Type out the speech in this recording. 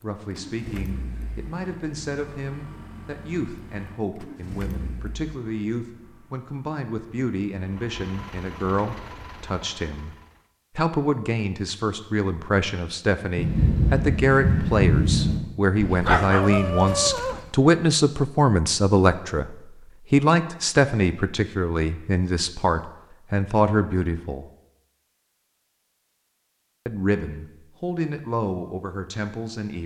Roughly speaking, it might have been said of him that youth and hope in women, particularly youth, when combined with beauty and ambition in a girl, touched him. Cowperwood gained his first real impression of Stephanie at the Garrick Players, where he went with Eileen once to witness a performance of Elektra. He liked Stephanie particularly in this part and thought her beautiful. A red ribbon, holding it low over her temples and ears.